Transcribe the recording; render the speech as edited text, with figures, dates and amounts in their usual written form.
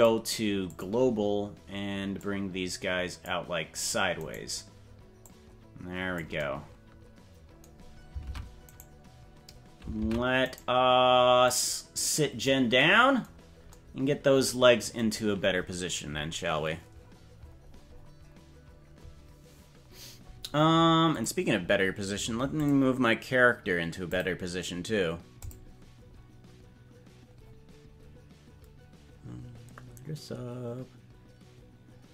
go to global and bring these guys out like sideways. There we go. Let us sit Jen down and get those legs into a better position then, shall we? And speaking of better position, let me move my character into a better position too. Dress up.